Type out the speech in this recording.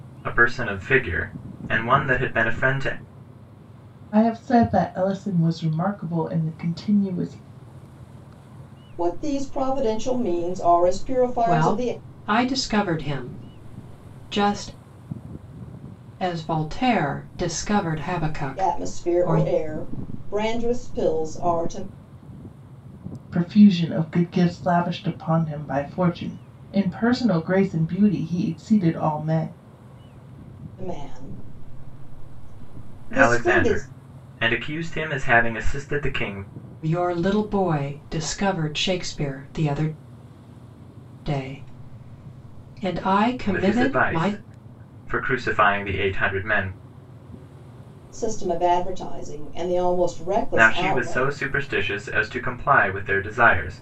a person of figure, and one that had been a friend to... I have said that Ellison was remarkable in the continuous... What these providential means are as purifiers of the... I discovered him, just as Voltaire discovered Habakkuk. Atmosphere or air. Brandreth's pills are to... Profusion of good gifts lavished upon him by fortune. In personal grace and beauty he exceeded all men. Man. Alexander, and accused him as having assisted the king. Your little boy discovered Shakespeare the other day, and I committed his advice for crucifying the 800 men. System of advertising and the almost reckless Now she was so superstitious as to comply with their desires.